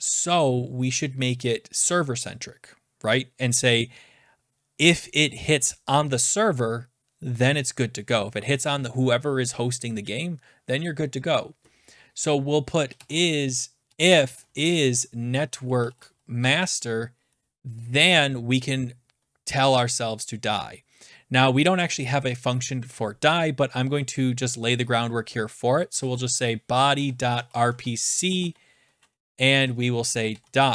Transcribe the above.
So we should make it server centric, right? And say, if it hits on the server, then it's good to go. If it hits on whoever is hosting the game, then you're good to go. So we'll put if is network master, then we can tell ourselves to die. Now we don't actually have a function for die, but I'm going to just lay the groundwork here for it. So we'll just say body.rpc and we will say die.